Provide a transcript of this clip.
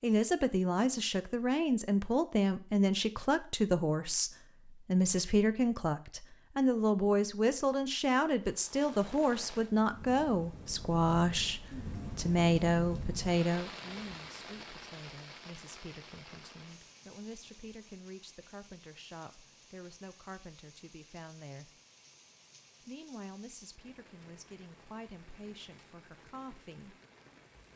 Elizabeth Eliza shook the reins and pulled them, and then she clucked to the horse. And Mrs. Peterkin clucked, and the little boys whistled and shouted, but still the horse would not go. Squash, tomato, potato. Sweet potato, Mrs. Peterkin continued. But when Mr. Peterkin reached the carpenter's shop, there was no carpenter to be found there. Meanwhile, Mrs. Peterkin was getting quite impatient for her coffee.